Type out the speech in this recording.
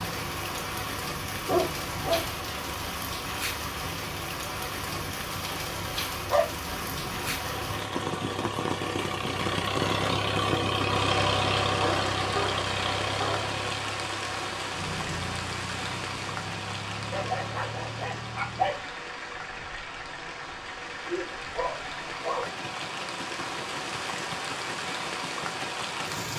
(no speech)